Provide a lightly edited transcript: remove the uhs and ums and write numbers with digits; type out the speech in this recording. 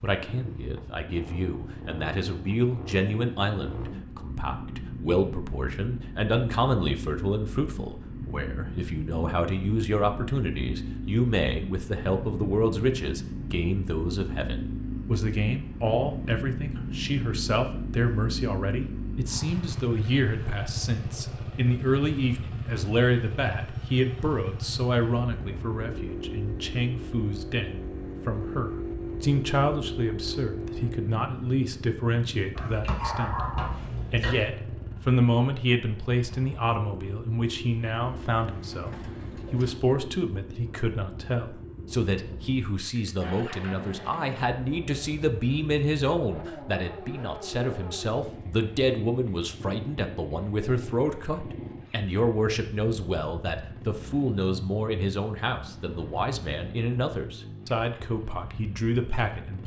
What I can give, I give you, and that is a real, genuine island, compact, well-proportioned, and uncommonly fertile and fruitful, where, if you know how to use your opportunities, you may, with the help of the world's riches, gain those of heaven." Was the game, all, everything, she herself, their mercy already? It seemed as though a year had passed since, in the early evening, as Larry the Bat, he had burrowed so ironically for refuge in Chang Fu's den, from her. It seemed childishly absurd that he could not at least differentiate to that extent. And yet, from the moment he had been placed in the automobile in which he now found himself, he was forced to admit that he could not tell. So that he who sees the mote in another's eye had need to see the beam in his own, that it be not said of himself, "The dead woman was frightened at the one with her throat cut." And your worship knows well that the fool knows more in his own house than the wise man in another's. Inside coat pocket he drew the packet and